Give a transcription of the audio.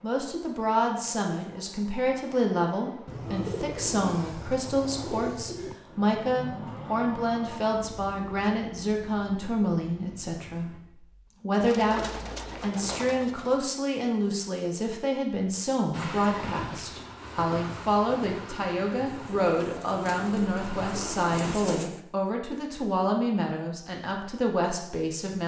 Most of the broad summit is comparatively level and thick sown with crystals, quartz, mica, hornblende, feldspar, granite, zircon, tourmaline, etc. Weathered out and strewn closely and loosely as if they had been sown broadcast. Ali followed the Tioga Road around the northwest side of the lake, over to the Tuolumne Meadows and up to the west base of Mount